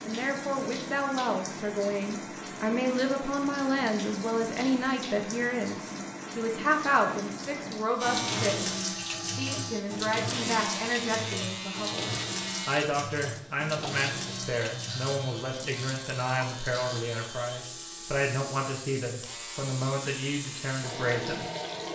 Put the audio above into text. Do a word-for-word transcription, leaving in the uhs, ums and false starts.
and therefore wit thou well, Sir Gawaine, I may live upon my lands as well as any knight that here is. He was half out when six robust fists seized him and dragged him back energetically into the hovel. Aye, Doctor, I am not the man to despair. No one was less ignorant than I of the perils of the enterprise, but I did not want to see them from the moment that you determined to brave them.